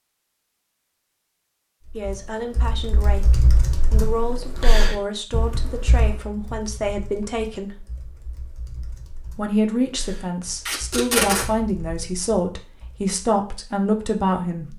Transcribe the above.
Year's unimpassioned rake, and the rolls of gold were restored to the tray from whence they had been taken. When he had reached the fence, still without finding those he sought, he stopped and looked about him.